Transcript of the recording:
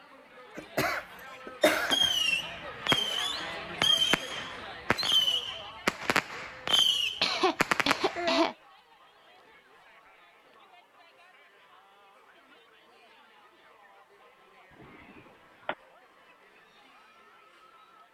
(no speech)